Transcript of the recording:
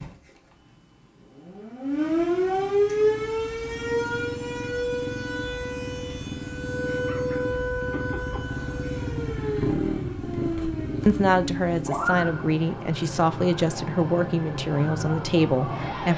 Nodded to her as a sign of greeting, and she softly adjusted her working materials on the table and